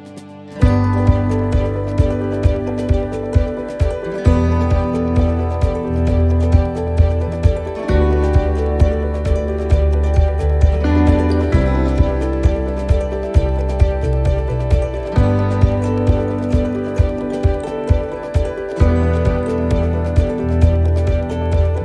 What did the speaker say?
(no speech)